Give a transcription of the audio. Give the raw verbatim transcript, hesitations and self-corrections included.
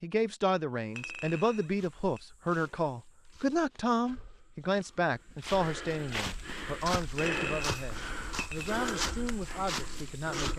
He gave Star the reins, and above the beat of hoofs heard her call, "Good luck, Tom!" He glanced back and saw her standing there, her arms raised above her head, and the ground was strewn with objects he could not make